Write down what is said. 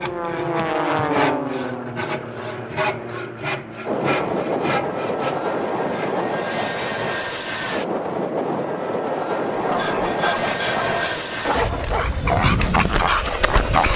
(no speech)